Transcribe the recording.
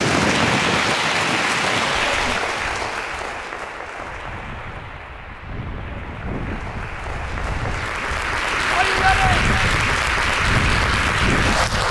(no speech)